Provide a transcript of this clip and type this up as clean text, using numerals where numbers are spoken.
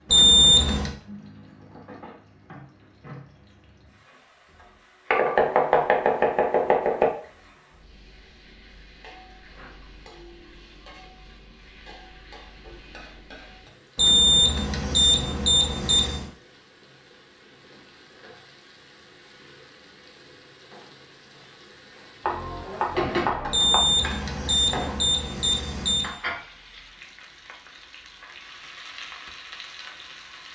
(no speech)